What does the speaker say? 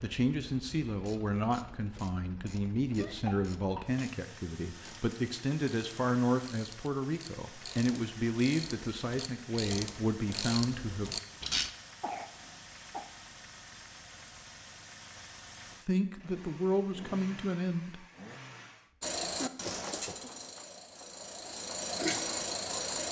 The changes in sea level were not confined to the immediate center of the volcanic activity, but extended as far north as Puerto Rico, and it was believed that the seismic wave would be found to have... think that the world was coming to an end.